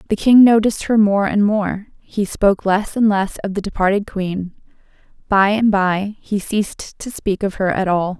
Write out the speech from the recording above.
The king noticed her more and more. He spoke less and less of the departed queen. By and by, he ceased to speak of her at all.